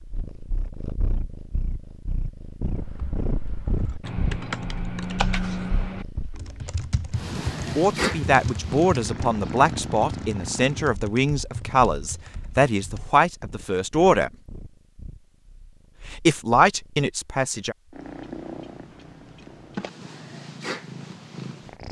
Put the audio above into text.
Ought to be that which borders upon the black spot in the centre of the rings of colours, that is, the white of the first order. If light in its passage